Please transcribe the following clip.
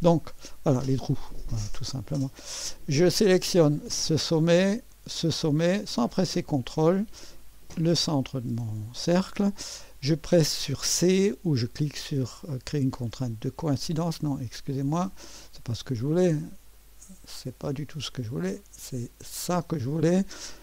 Donc voilà les trous, voilà, tout simplement. Je sélectionne ce sommet, sans presser CTRL, le centre de mon cercle. Je presse sur C ou je clique sur créer une contrainte de coïncidence. Non, excusez-moi, c'est pas ce que je voulais. C'est pas du tout ce que je voulais. C'est ça que je voulais.